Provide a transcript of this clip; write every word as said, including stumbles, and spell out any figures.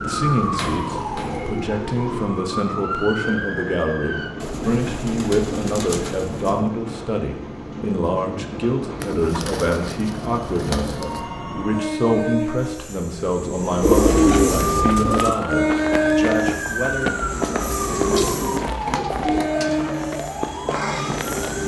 Singing seats, projecting from the central portion of the gallery, furnished me with another abominable study, in large gilt letters of antique awkwardness, which so impressed themselves on my mind that I see them alive. Judge whether